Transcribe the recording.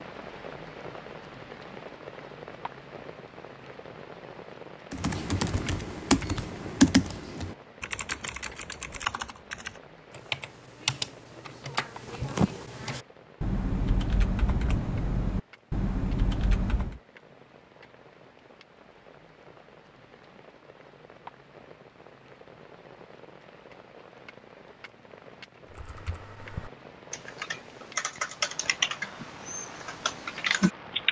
(no speech)